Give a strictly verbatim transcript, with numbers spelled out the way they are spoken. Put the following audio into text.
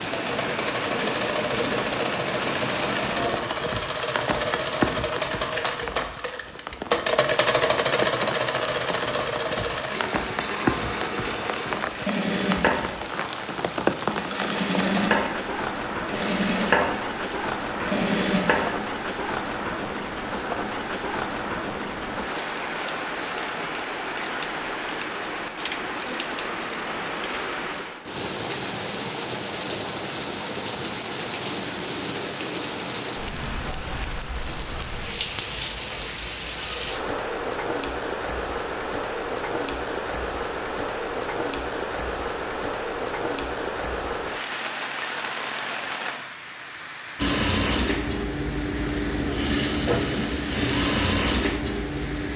(no speech)